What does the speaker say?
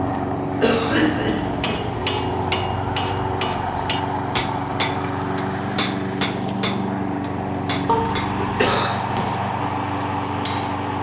(no speech)